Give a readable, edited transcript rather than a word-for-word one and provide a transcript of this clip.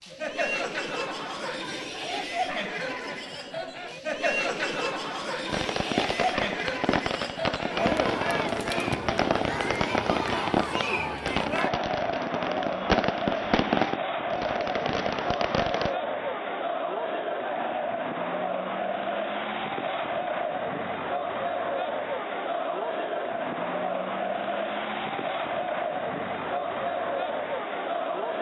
(no speech)